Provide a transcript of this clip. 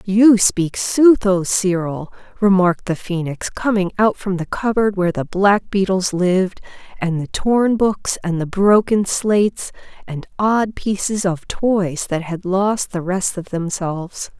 "You speak sooth, O Cyril," remarked the phoenix, coming out from the cupboard where the black beetles lived, and the torn books and the broken slates and odd pieces of toys that had lost the rest of themselves.